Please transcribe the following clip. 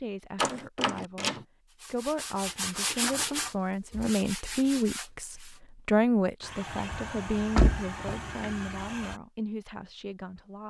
days after her arrival, Gilbert Osmond descended from Florence and remained 3 weeks, during which the fact of her being with his old friend Madame Merle, in whose house she had gone to lodge,